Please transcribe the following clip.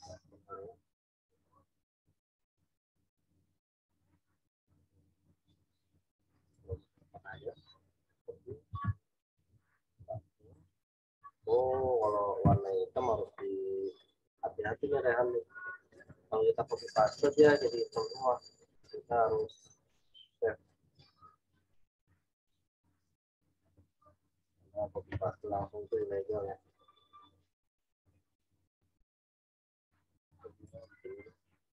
Oh, kalau warna hitam harus di hati-hati ya Rehan nih. Kalau kita copy paste dia jadi hitam semua. Kita harus save. Nah, copy paste langsung itu ilegal ya.